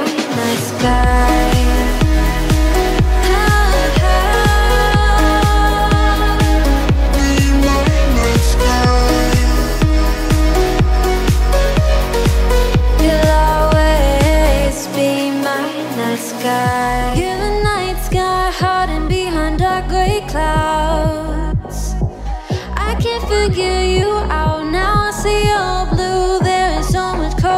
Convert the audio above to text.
Figure you out now. I see your blue. There is so much color.